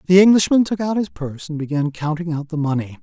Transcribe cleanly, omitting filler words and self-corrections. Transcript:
The Englishman took out his purse and began counting out the money.